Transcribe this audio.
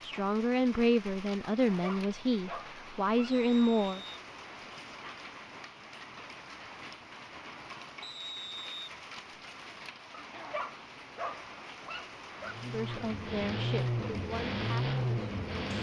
Stronger and braver than other men was he, wiser in more. First of their ship with one half